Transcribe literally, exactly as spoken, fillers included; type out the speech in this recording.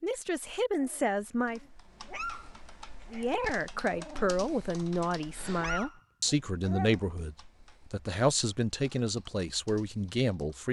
Mistress Hibbins says my... Yeah, cried Pearl with a naughty smile. Secret in the neighborhood that the house has been taken as a place where we can gamble freely.